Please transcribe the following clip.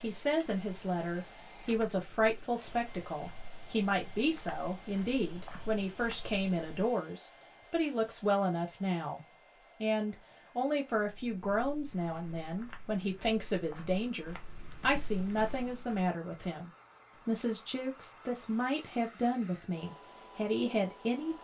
He says in his letter he was a frightful spectacle. He might be so, indeed, when he first came in doors, but he looks well enough now; and, only for a few groans now and then, when he thinks of his danger, I see nothing is the matter with him." Mrs. Jewkes, this might have done with me, had he had any